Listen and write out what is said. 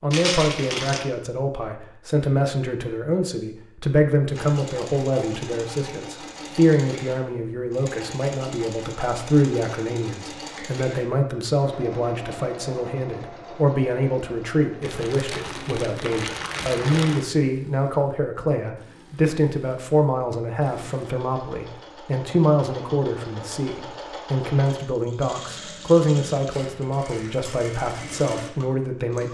On their part, the Andrakiots at Olpai sent a messenger to their own city to beg them to come with their whole levy to their assistance, fearing that the army of Eurylochus might not be able to pass through the Acarnanians, and that they might themselves be obliged to fight single-handed, or be unable to retreat, if they wished it, without danger. By renewing the city, now called Heraclea, distant about 4.5 miles from Thermopylae, and 2.25 miles from the sea, and commenced building docks, closing the side towards Thermopylae just by the path itself, in order that they might